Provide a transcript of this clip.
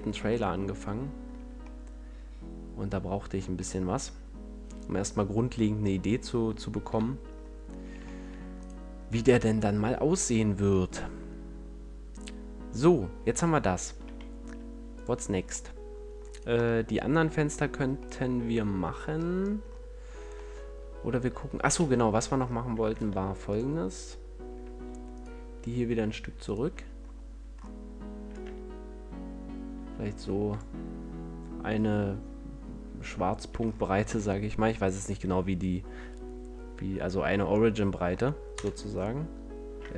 einen Trailer angefangen und da brauchte ich ein bisschen was, um erstmal grundlegend eine Idee zu bekommen, wie der denn dann mal aussehen wird. So, jetzt haben wir das. What's next? Die anderen Fenster könnten wir machen. Oder wir gucken... Achso, genau, was wir noch machen wollten, war folgendes. Die hier wieder ein Stück zurück. Vielleicht so eine Schwarzpunktbreite, sage ich mal. Ich weiß jetzt nicht genau, also eine Origin-Breite sozusagen.